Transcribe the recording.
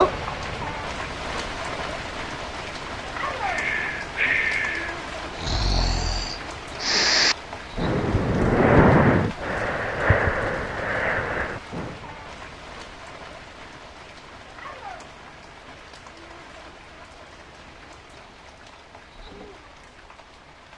(no speech)